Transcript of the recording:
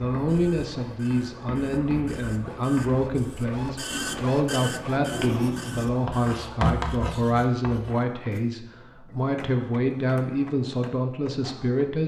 The loneliness of these unending and unbroken plains, rolled out flat below her sky to a horizon of white haze, might have weighed down even so dauntless a spirit as